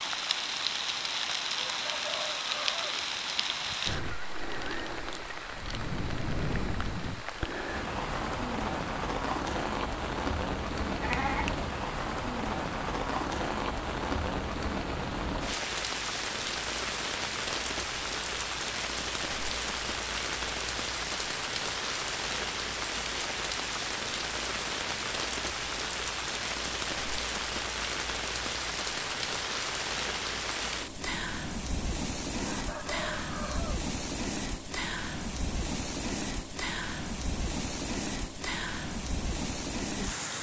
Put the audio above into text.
(no speech)